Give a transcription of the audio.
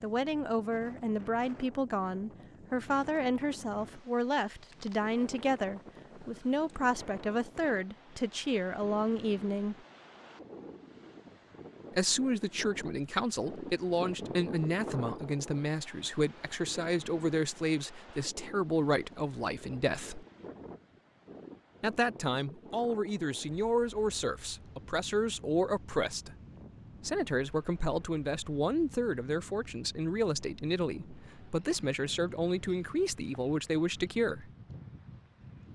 The wedding over and the bride people gone, her father and herself were left to dine together, with no prospect of a third to cheer a long evening. As soon as the church met in council, it launched an anathema against the masters who had exercised over their slaves this terrible right of life and death. At that time, all were either seigniors or serfs, oppressors or oppressed. Senators were compelled to invest 1/3 of their fortunes in real estate in Italy, but this measure served only to increase the evil which they wished to cure.